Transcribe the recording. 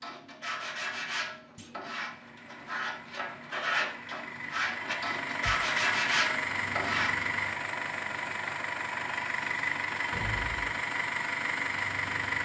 (no speech)